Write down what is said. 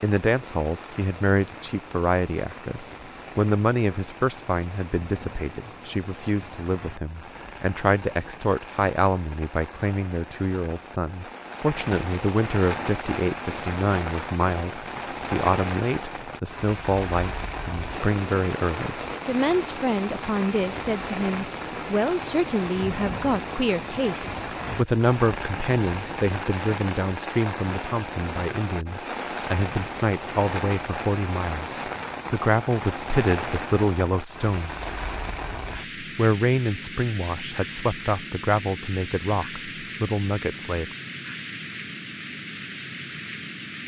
In the dance halls he had married a cheap variety actress. When the money of his first find had been dissipated, she refused to live with him, and tried to extort high alimony by claiming their 2-year-old son. Fortunately the winter of '58-'59 was mild, the autumn late, the snowfall light, and the spring very early. The man's friend upon this said to him, "Well, certainly you have got queer tastes." With a number of companions they had been driven downstream from the Thompson by Indians, and had been sniped all the way for 40 miles. The gravel was pitted with little yellow stones. Where rain and spring wash had swept off the gravel to make it rock, little nuggets lay.